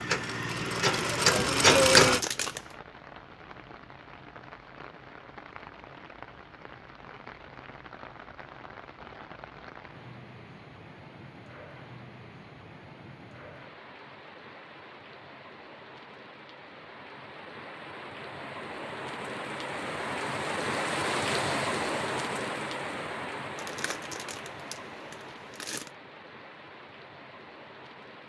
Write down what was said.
(no speech)